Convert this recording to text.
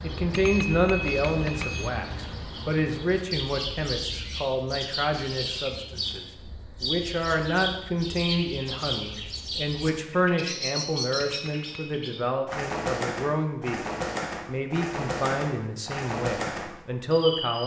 It contains none of the elements of wax, but is rich in what chemists call nitrogenous substances, which are not contained in honey, and which furnish ample nourishment for the development of the growing bee, may be confined in the same way until the colony